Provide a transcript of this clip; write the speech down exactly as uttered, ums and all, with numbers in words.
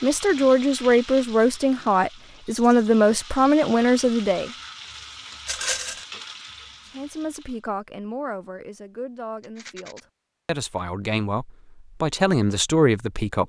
Mister George's Raper's Roasting Hot is one of the most prominent winners of the day. Handsome as a peacock, and moreover is a good dog in the field. Let us file Gainwell by telling him the story of the peacock